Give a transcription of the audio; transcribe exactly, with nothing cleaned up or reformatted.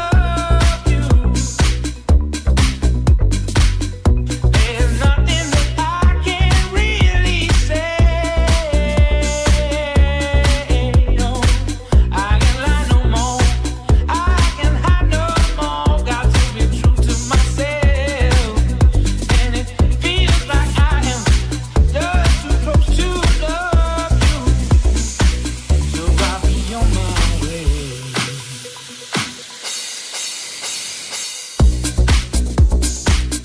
(no speech)